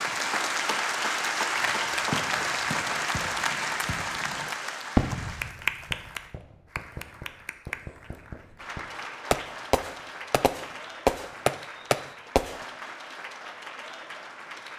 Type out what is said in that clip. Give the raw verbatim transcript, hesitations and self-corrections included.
(no speech)